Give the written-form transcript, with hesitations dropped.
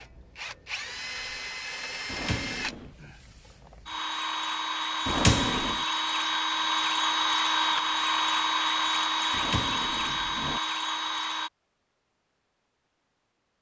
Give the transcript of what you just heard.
(no speech)